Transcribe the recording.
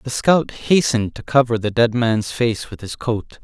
The scout hastened to cover the dead man's face with his coat.